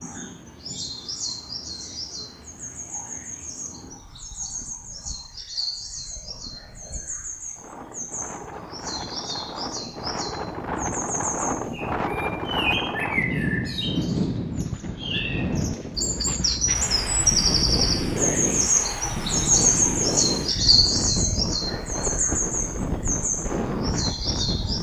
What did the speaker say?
(no speech)